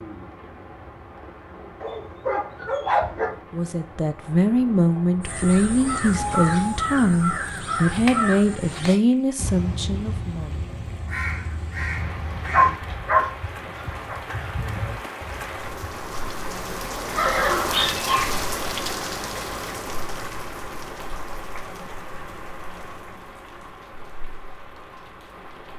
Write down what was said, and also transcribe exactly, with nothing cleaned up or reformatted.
was at that very moment framing his own tongue that had made a vain assumption of mine.